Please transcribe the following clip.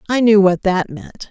I knew what that meant.